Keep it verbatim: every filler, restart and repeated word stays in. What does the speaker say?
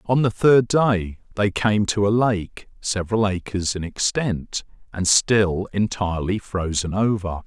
On the third day they came to a lake, several acres in extent, and still entirely frozen over.